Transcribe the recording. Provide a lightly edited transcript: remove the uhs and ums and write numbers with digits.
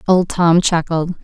Old Tom chuckled.